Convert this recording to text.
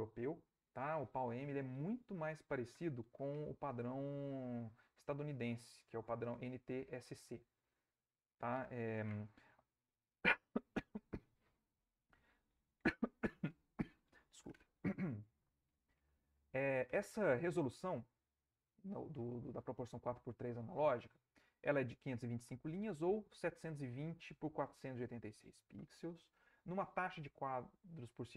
europeu, tá? O PAL-M ele é muito mais parecido com o padrão estadunidense, que é o padrão NTSC, tá? Desculpe. Essa resolução da proporção 4:3 analógica, ela é de 525 linhas ou 720 por 486 pixels, numa taxa de quadros por segundo